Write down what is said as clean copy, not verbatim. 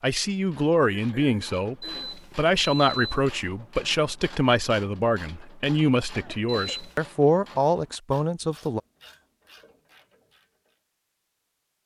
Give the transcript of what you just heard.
I see you glory in being so, but I shall not reproach you, but shall stick to my side of the bargain, and you must stick to yours. Therefore, all exponents of the law